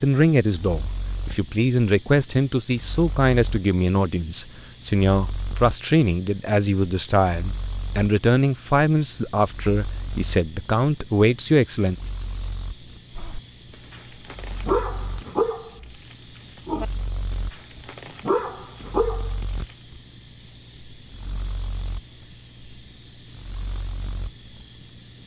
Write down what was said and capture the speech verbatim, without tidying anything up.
and ring at his door. If you please and request him to be so kind as to give me an audience. Signor Pastrini did as he was desired, and returning five minutes after, he said, "The Count awaits you, Excellency."